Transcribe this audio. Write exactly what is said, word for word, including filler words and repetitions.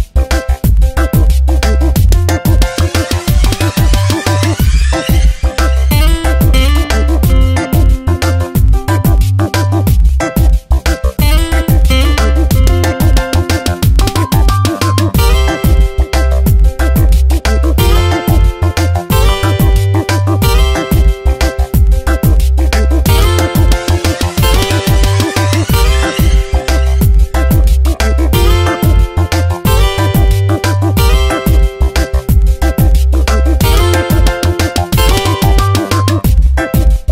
(no speech)